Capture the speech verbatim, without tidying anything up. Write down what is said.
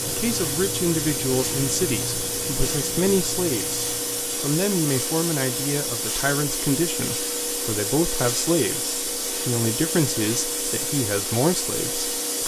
case of rich individuals in cities who possessed many slaves. From them you may form an idea of the tyrant's condition, for they both have slaves. The only difference is that he has more slaves.